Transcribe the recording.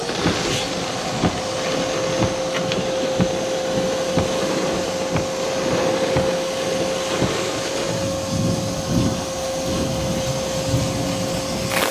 (no speech)